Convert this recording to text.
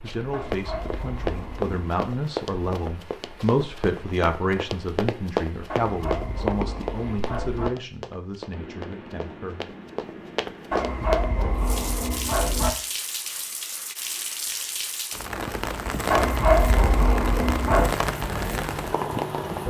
The general face of the country, whether mountainous or level, most fit for the operations of infantry or cavalry, is almost the only consideration of this nature that can occur.